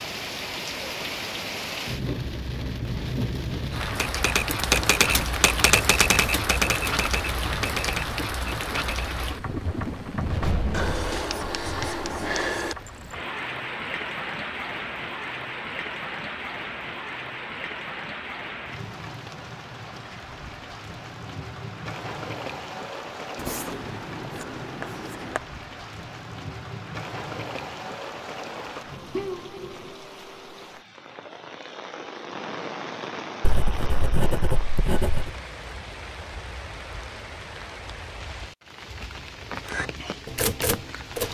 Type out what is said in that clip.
(no speech)